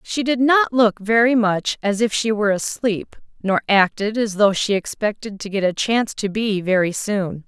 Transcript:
She did not look very much as if she were asleep, nor acted as though she expected to get a chance to be very soon.